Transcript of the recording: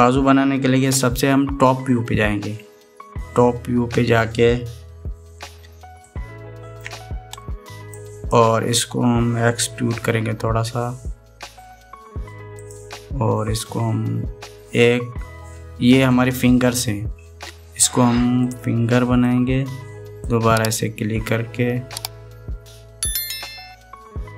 बाजू बनाने के लिए सबसे हम टॉप व्यू पे जाएंगे। टॉप व्यू पे जाके और इसको हम एक्सट्रूड करेंगे थोड़ा सा, और इसको हम ये हमारी फिंगर्स हैं, इसको हम फिंगर बनाएंगे। दोबारा ऐसे क्लिक करके